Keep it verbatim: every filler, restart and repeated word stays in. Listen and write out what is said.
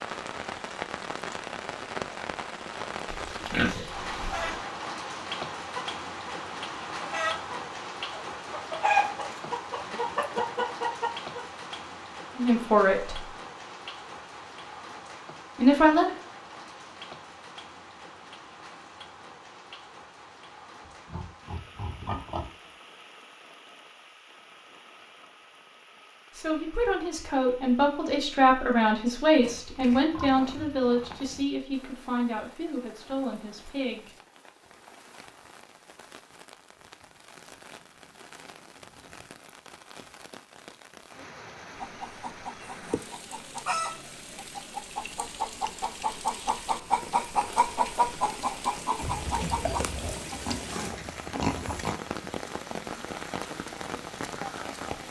Looking for it. In the front look. So he put on his coat and buckled a strap around his waist and went down to the village to see if he could find out who had stolen his pig.